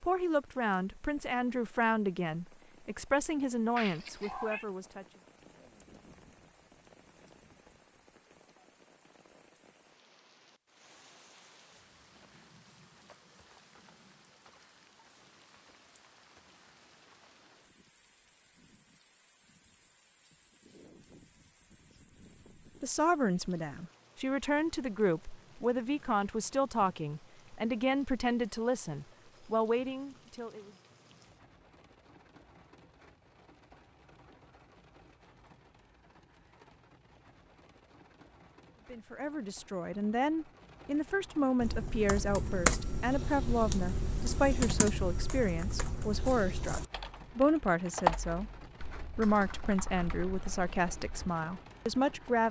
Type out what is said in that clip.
Before he looked round, Prince Andrew frowned again, expressing his annoyance with whoever was touching him. "The sovereigns, madame." She returned to the group, where the vicomte was still talking, and again pretended to listen, while waiting till it was... been forever destroyed, and then, in the first moment of Pierre's outburst, Anna Pávlovna, despite her social experience, was horror-struck. "Bonaparte has said so," remarked Prince Andrew with a sarcastic smile. "There's much gravity